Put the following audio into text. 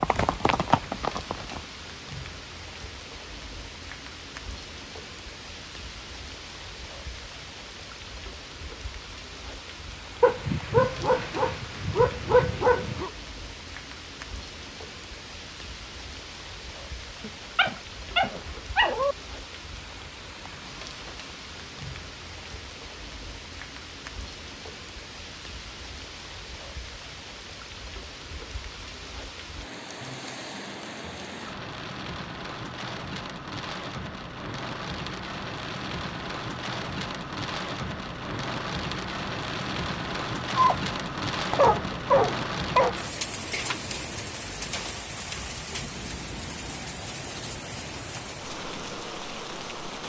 (no speech)